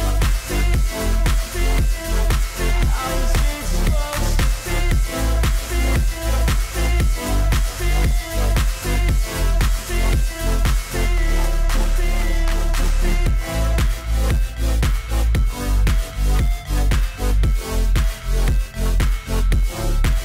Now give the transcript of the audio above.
(no speech)